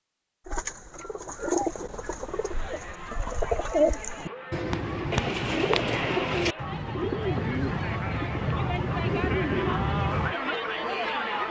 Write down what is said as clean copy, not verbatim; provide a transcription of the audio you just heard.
(no speech)